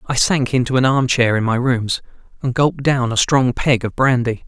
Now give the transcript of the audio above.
I sank into an armchair in my rooms and gulped down a strong peg of brandy.